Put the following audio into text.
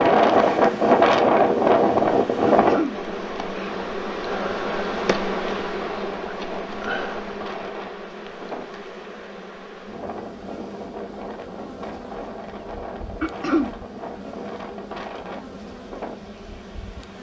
(no speech)